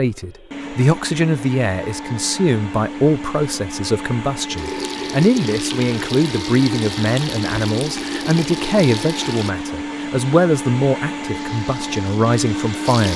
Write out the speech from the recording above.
The oxygen of the air is consumed by all processes of combustion, and in this we include the breathing of men and animals and the decay of vegetable matter, as well as the more active combustion arising from fires.